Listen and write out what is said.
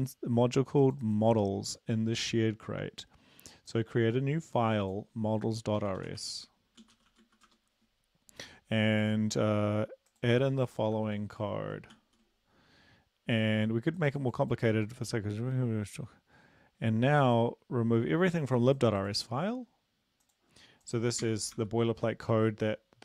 module called models in the shared crate. So create a new file, models.rs, and add in the following code. And we could make it more complicated for a second. And now remove everything from lib.rs file. So this is the boilerplate code that